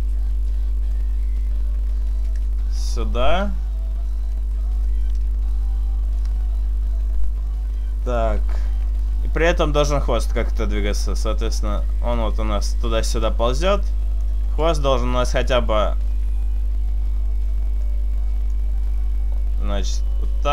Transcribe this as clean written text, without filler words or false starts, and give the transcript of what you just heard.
Сюда. Так. И при этом должен хвост как-то двигаться. Соответственно, он вот у нас туда-сюда ползет. Хвост должен у нас хотя бы... Значит, вот так.